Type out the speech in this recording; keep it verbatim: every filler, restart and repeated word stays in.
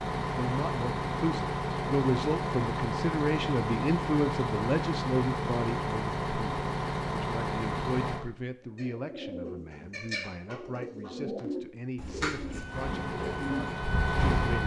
were not conclusive, will result from the consideration of the influence of the legislative body over the people, which might be employed to prevent the re-election of a man who, by an upright resistance to any sinister project of the body,